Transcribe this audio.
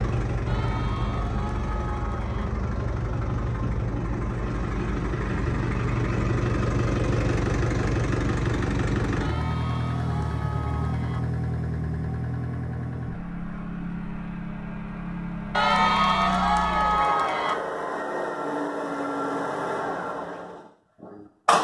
(no speech)